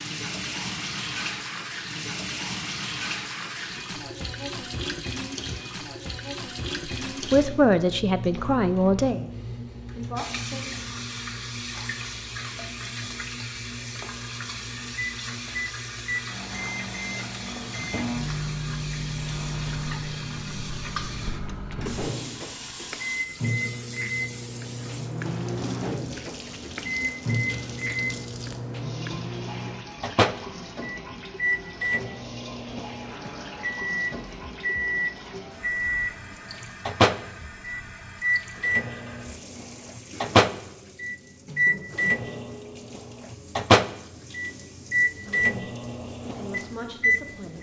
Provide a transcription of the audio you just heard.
with word that she had been crying all day. Much disappointed.